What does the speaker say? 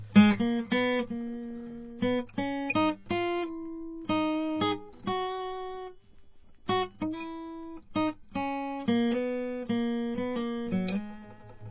(no speech)